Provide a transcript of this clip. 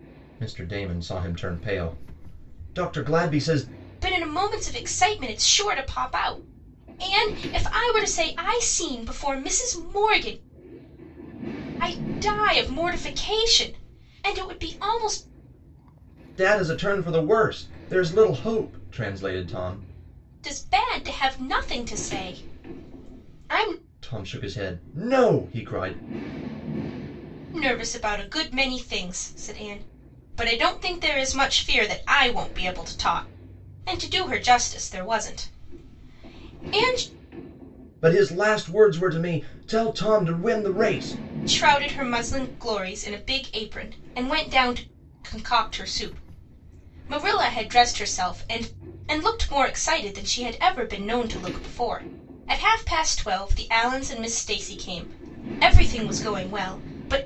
Mr. Damon saw him turn pale. Dr. Gladby says... But in moments of excitement, it's sure to pop out. And if I were to say I seen before Mrs. Morgan, I'd die of mortification, and it would be almost... That is a turn for the worse. There's little hope, translated Tom. It's bad to have nothing to say. Tom shook his head. No, he cried. Nervous about a good many things, said Anne. But I don't think there is much fear that I won't be able to talk. And to do her justice, there wasn't. But his last words were to me, tell Tom to win the race. Shrouded her muslin glories in a big apron and went down to concoct her soup. Marilla had dressed herself and looked more excited than she had ever been known to look before. At 12:30, the Allens and Miss Stacy came. Everything was going well,